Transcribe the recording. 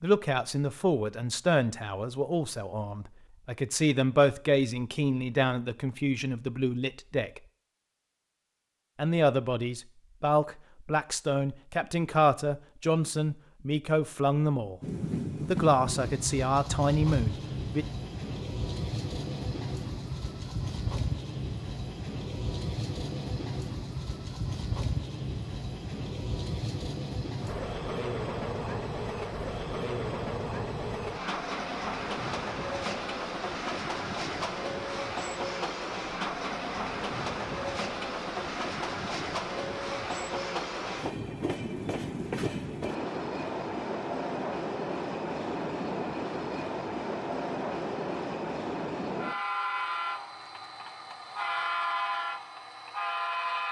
The lookouts in the forward and stern towers were also armed. I could see them both gazing keenly down at the confusion of the blue-lit deck. And the other bodies, Balk, Blackstone, Captain Carter, Johnson, Miko flung them all. The glass I could see our tiny moon.